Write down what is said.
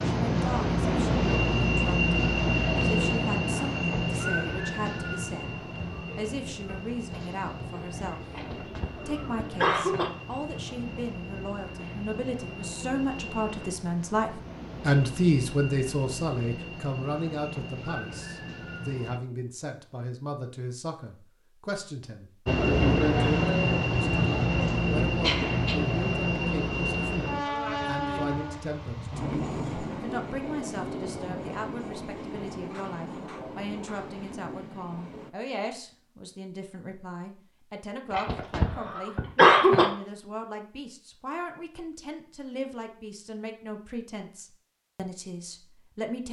She went on as if she had been interrupted, as if she had something to say which had to be said, as if she were reasoning it out for herself. Take my case. All that she had been, her loyalty, her nobility, was so much a part of this man's life. And these, when they saw Sully come running out of the palace, they having been sent by his mother to his succour, questioned him. I did not bring myself to disturb the outward respectability of your life by interrupting its outward calm. Oh yes, was the indifferent reply. At 10 o'clock, quite promptly, we came into this world like beasts. Why aren't we content to live like beasts and make no pretense? Then it is. Let me